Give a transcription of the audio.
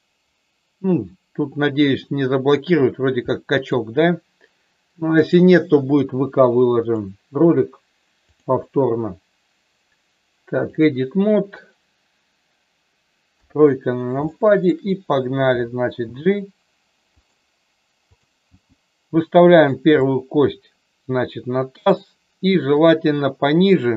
Ну, тут, надеюсь, не заблокируют, вроде как качок, да? Ну, если нет, то будет в ВК выложен ролик повторно. Так, Edit Mode. Тройка на нампаде и погнали. Значит, G. Выставляем первую кость, значит, на таз. И желательно пониже.